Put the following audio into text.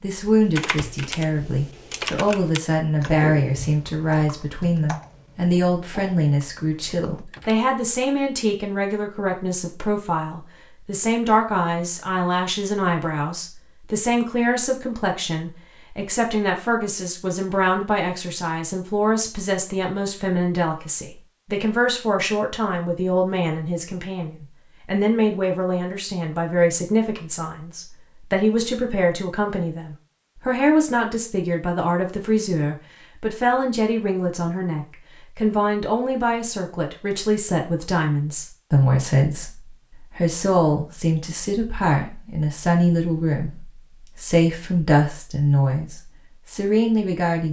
This wounded Christie terribly, for all of a sudden a barrier seemed to rise between them, and the old friendliness grew chill. They had the same antique and regular correctness of profile, the same dark eyes, eyelashes, and eyebrows, the same clearness of complexion, excepting that Fergus's was embrowned by exercise, and Flora's possessed the utmost feminine delicacy. They conversed for a short time with the old man and his companion, and then made Waverley understand by very significant signs that he was to prepare to accompany them. Her hair was not disfigured by the art of the friseur, but fell in jetty ringlets on her neck, confined only by a circlet richly set with diamonds. Dunmore says, her soul seemed to sit apart in a sunny little room, safe from dust and noise, serenely regarding